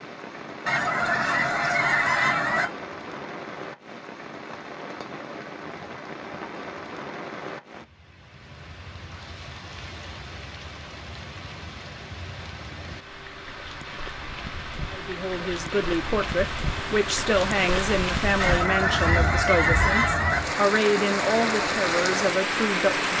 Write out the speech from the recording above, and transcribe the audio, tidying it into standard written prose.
Behold his goodly portrait, which still hangs in the family mansion of the Stuyvesants, arrayed in all the terrors of a true Dutch